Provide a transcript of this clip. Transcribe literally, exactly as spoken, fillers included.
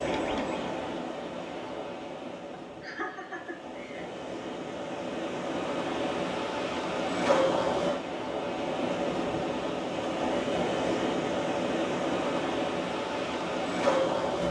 (no speech)